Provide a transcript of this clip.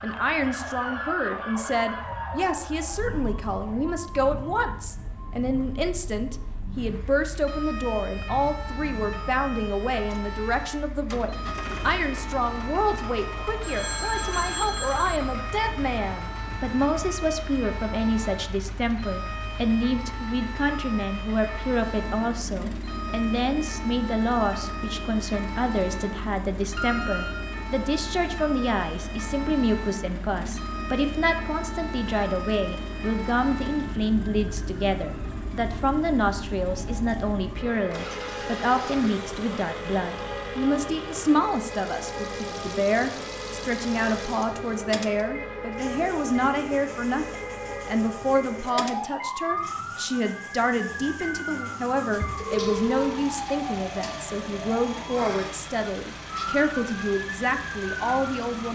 an iron strong heard, and said, "Yes, he is certainly calling, we must go at once," and in an instant he had burst open the door, and all three were bounding away in the direction of the voice. Iron Strong whirled away. "Quick here, fly to my help, or I am a dead man!" But Moses was pure from any such distemper, and lived with countrymen who were pure of it also, and thence made the laws which concerned others that had the distemper. The discharge from the eyes is simply mucus and pus, but if not constantly dried away, will gum the inflamed lids together. That from the nostrils is not only purulent, but often mixed with dark blood. "You must eat the smallest of us," repeated the bear, stretching out a paw towards the hare. But the hare was not a hare for nothing, and before the paw had touched her, she had darted deep into the wood. However, it was no use thinking of that, so he rode forward steadily, careful to do exactly all the old woman